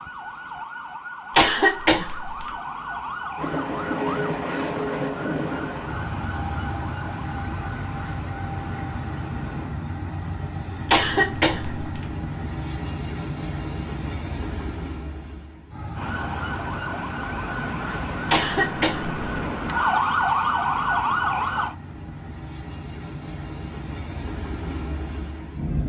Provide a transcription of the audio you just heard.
(no speech)